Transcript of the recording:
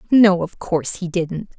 No, of course he didn't.